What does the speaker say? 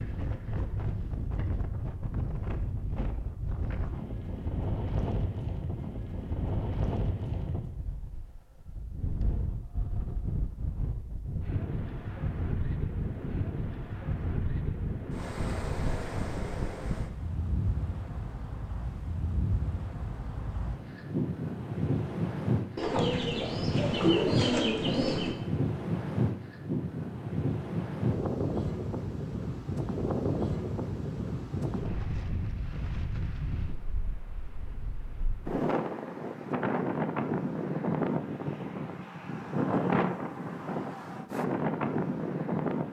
(no speech)